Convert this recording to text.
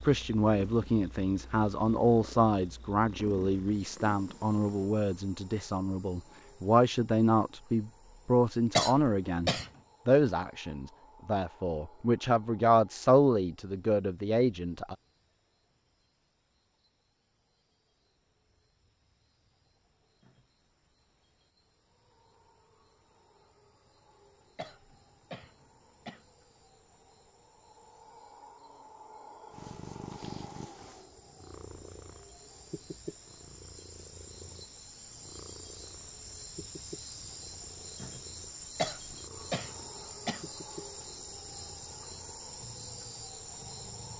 Christian way of looking at things has on all sides gradually re-stamped honourable words into dishonourable. Why should they not be brought into honour again? Those actions, therefore, which have regard solely to the good of the agent,